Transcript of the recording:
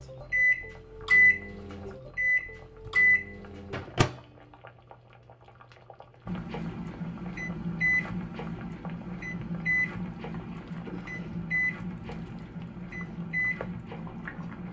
(no speech)